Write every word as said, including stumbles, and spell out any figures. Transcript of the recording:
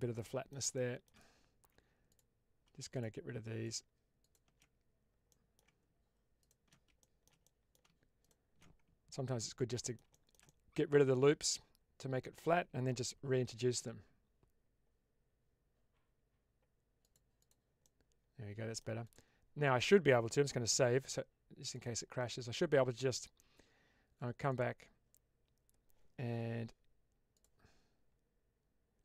bit of the flatness there. Just going to get rid of these. Sometimes it's good just to get rid of the loops to make it flat and then just reintroduce them. There you go, that's better. Now I should be able to, I'm just going to save, so just in case it crashes, I should be able to just uh, come back and